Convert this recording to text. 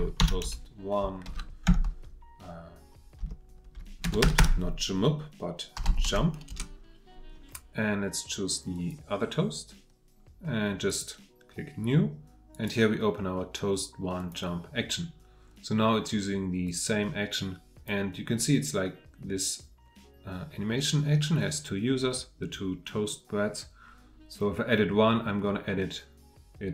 just one, not jump, but jump. And let's choose the other toast and just click new. And here we open our toast one jump action. So now it's using the same action, and you can see it's like this animation action has two users, the two toast breads. So if I edit one, I'm gonna edit it